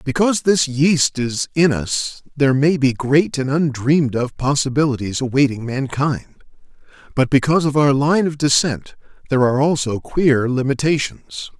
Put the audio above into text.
Because this yeast is in us, there may be great and undreamed of possibilities awaiting mankind. But because of our line of descent, there are also queer limitations.